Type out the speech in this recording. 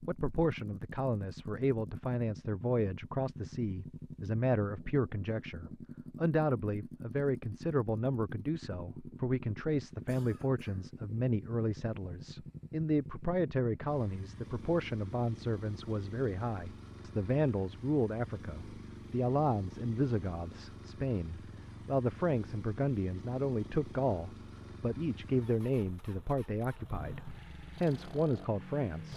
What proportion of the colonists were able to finance their voyage across the sea is a matter of pure conjecture. Undoubtedly, a very considerable number could do so, for we can trace the family fortunes of many early settlers. In the proprietary colonies, the proportion of bondservants was very high. The Vandals ruled Africa, the Alans and Visigoths Spain, while the Franks and Burgundians not only took Gaul, but each gave their name to the part they occupied. Hence, one is called France,